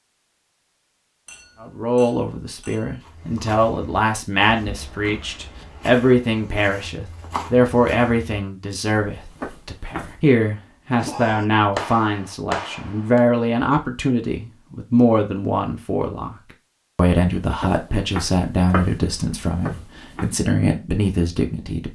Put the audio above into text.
Roll over the spirit, until at last madness preached, everything perisheth, therefore everything deserveth to perish. Here hast thou now a fine selection, and verily an opportunity with more than one forelock. When he had entered the hut, Petro sat down at a distance from him, considering it beneath his dignity to